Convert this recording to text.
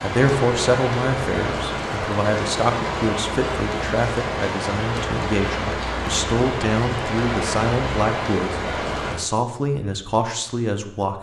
I therefore settle my affairs and provide the stocking fields fit for the traffic I designed to engage on. I stole down through the silent black woods, as softly and as cautiously as walk